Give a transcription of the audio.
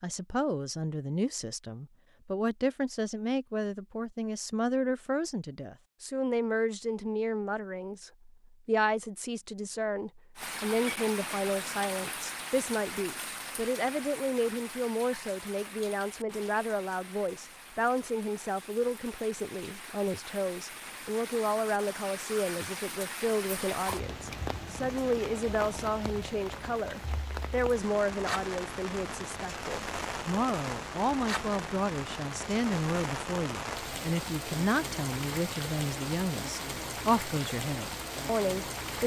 I suppose, under the new system. But what difference does it make whether the poor thing is smothered or frozen to death? Soon they merged into mere mutterings. The eyes had ceased to discern, and then came the final silence. This might be, but it evidently made him feel more so to make the announcement in rather a loud voice, balancing himself a little complacently on his toes, and looking all around the Colosseum as if it were filled with an audience. Suddenly, Isabel saw him change color. There was more of an audience than he had suspected. Tomorrow, all my 12 daughters shall stand in a row before you, and if you cannot tell me which of them is the youngest, off goes your head. Morning.